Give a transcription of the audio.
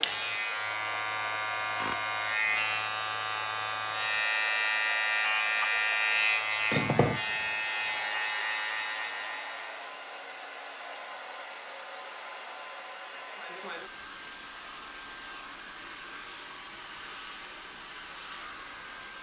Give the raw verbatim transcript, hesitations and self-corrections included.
(no speech)